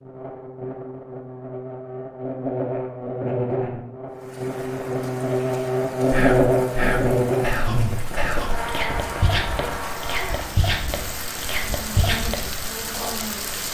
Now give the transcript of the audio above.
(no speech)